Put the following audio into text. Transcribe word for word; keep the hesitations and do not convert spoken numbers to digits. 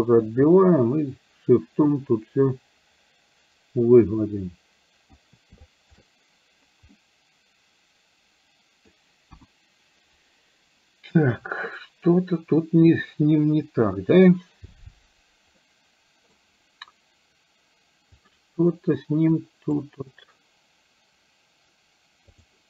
Отбиваем и шифтом тут все выгладим. Так, что-то тут не, с ним не так, да? Что-то с ним тут вот